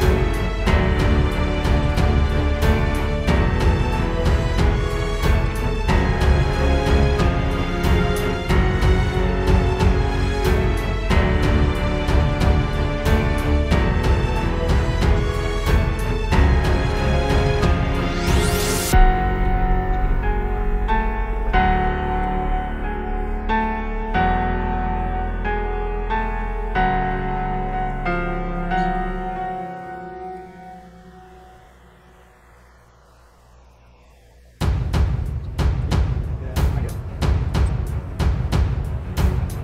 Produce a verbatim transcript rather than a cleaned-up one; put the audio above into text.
(no speech)